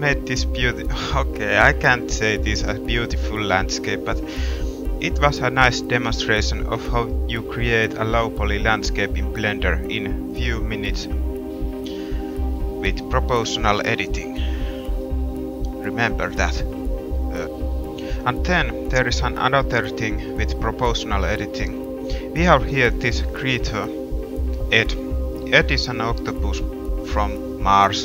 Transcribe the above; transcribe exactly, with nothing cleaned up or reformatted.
made this beauty. Okay, I can't say this a beautiful landscape, but it was a nice demonstration of how you create a low poly landscape in Blender in few minutes with proportional editing. Remember that. Uh, and then there is an another thing with proportional editing. We have here this creature, Ed. Ed is an octopus from Mars.